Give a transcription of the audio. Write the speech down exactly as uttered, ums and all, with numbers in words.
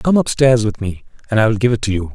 Come upstairs with me, and I will give it to you.